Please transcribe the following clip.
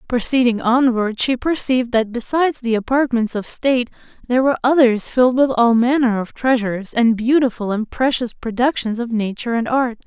Proceeding onward, she perceived that besides the apartments of state, there were others filled with all manner of treasures and beautiful and precious productions of nature and art.